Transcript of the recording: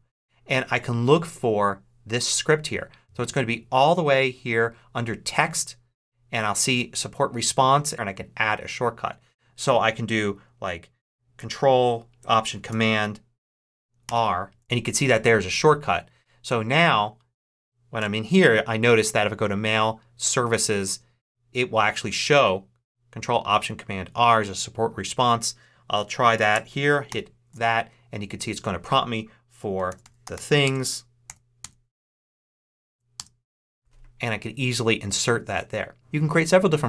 and I can look for this script here. So it's going to be all the way here under text, and I'll see support response, and I can add a shortcut. So I can do like Control, Option, Command, R, and you can see that there's a shortcut. So now when I'm in here I notice that if I go to Mail, Services, it will actually show Control, Option, Command, R as a support response. I'll try that here, hit that, and you can see it's going to prompt me for the things, and I can easily insert that there. You can create several different